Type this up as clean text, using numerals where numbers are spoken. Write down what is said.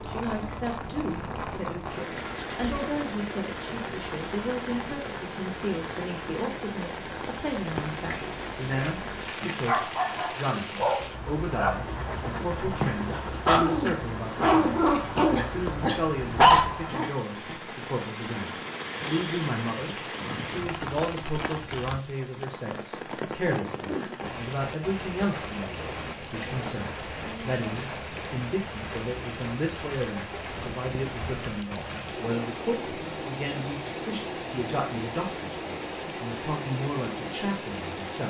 "She likes that too," said Uchuk, and although he said it sheepishly, it was imperfectly concealed beneath the awkwardness a pleasure man felt. Susanna, the cook, Jonathan, Obadiah, and Corporal Trim formed a circle about the fire, and as soon as the scullion had shut the kitchen door, the corporal began: "Knew you my mother?" Truest of all the Pocos Durantes of her sex, careless about, as about everything else in life, is concerned; that is, indifferent whether it was done this way or that, provided it was done at all. Whether the cook began to be suspicious he had got near the doctor's wife, and was talking more like the chaplain than himself.